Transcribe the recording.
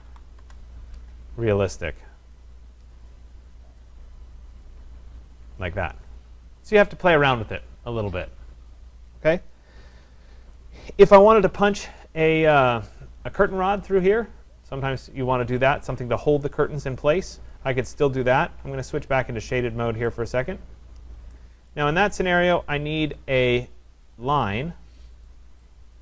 realistic. Like that. So you have to play around with it a little bit. Okay? If I wanted to punch a curtain rod through here, sometimes you want to do that, something to hold the curtains in place. I could still do that. I'm going to switch back into shaded mode here for a second. Now in that scenario, I need a line